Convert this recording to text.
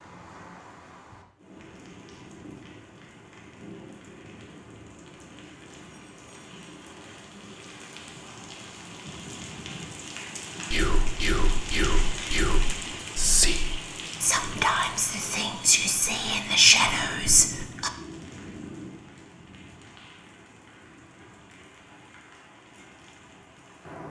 You see. Sometimes the things you see in the shadows.